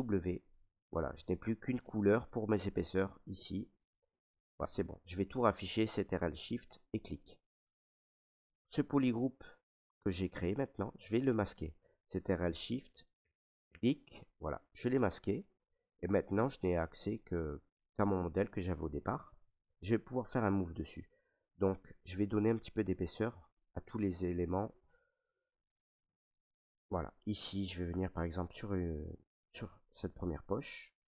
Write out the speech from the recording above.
W. Voilà, je n'ai plus qu'une couleur pour mes épaisseurs ici. Voilà, c'est bon. Je vais tout rafficher, CTRL Shift et clic. Ce polygroupe que j'ai créé maintenant, je vais le masquer. CTRL Shift, clic, voilà, je l'ai masqué. Et maintenant, je n'ai accès qu'à mon modèle que j'avais au départ. Je vais pouvoir faire un move dessus. Donc, je vais donner un petit peu d'épaisseur à tous les éléments. Voilà, ici, je vais venir par exemple sur cette première poche.